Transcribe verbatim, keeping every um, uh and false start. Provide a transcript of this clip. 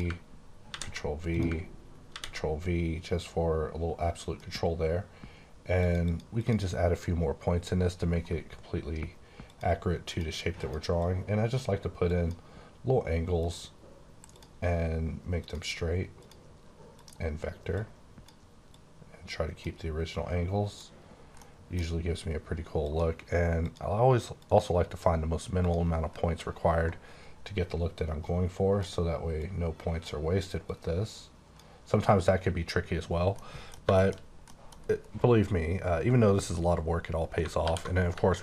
Control V, Control V, just for a little absolute control there. And we can just add a few more points in this to make it completely accurate to the shape that we're drawing. And I just like to put in little angles and make them straight and vector, and try to keep the original angles. Usually gives me a pretty cool look, and I always also like to find the most minimal amount of points required to get the look that I'm going for, so that way no points are wasted with this. Sometimes that can be tricky as well, but it, believe me, uh, even though this is a lot of work, it all pays off. And then of course